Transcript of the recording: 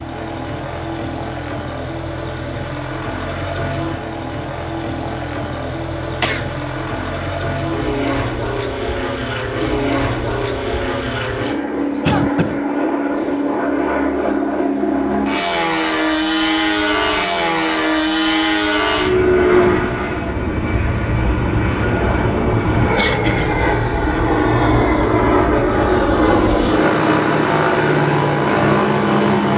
(no speech)